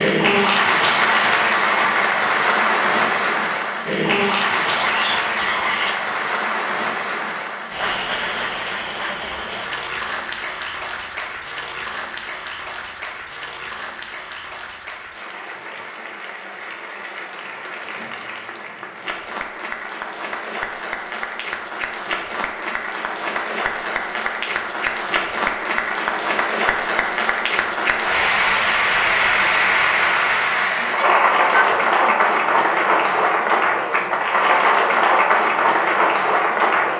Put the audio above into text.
(no speech)